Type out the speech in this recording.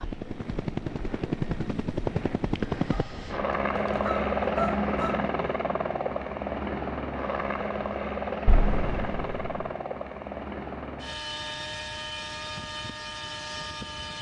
(no speech)